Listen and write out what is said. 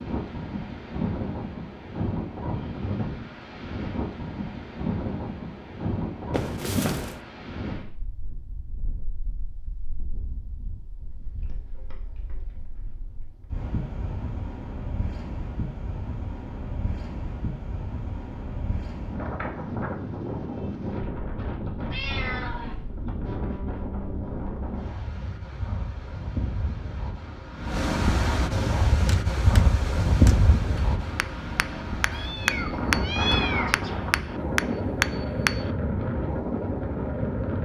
(no speech)